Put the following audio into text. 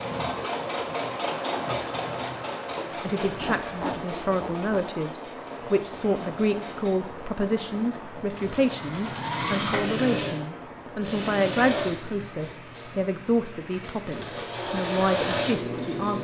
It detracted from historical narratives, which sought the Greeks called propositions, refutations, and corroboration, until by a gradual process they have exhausted these topics, and arrived at the gist of the argument.